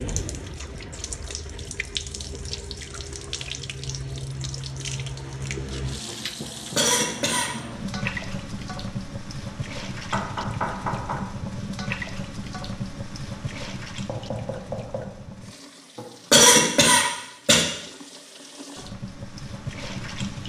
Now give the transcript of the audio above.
(no speech)